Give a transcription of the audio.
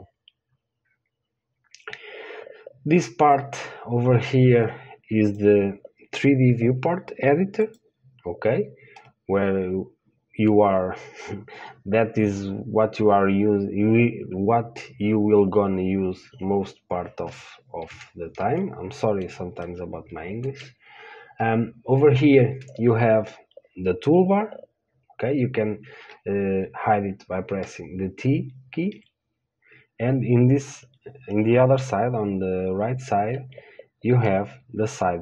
This part over here is the 3D viewport editor, okay, where you are that is what you are what you will gonna use most part of the time. I'm sorry sometimes about my English. Over here you have the toolbar, okay, you can hide it by pressing the T key, and in the other side, on the right side, you have the sidebar.